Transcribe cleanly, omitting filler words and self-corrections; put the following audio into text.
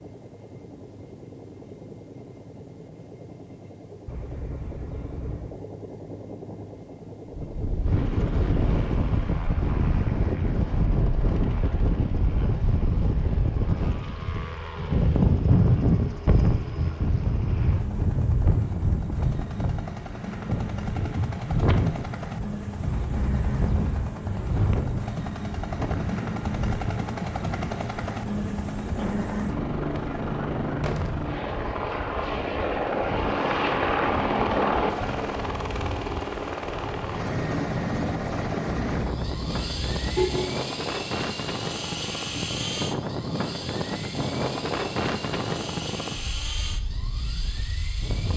(no speech)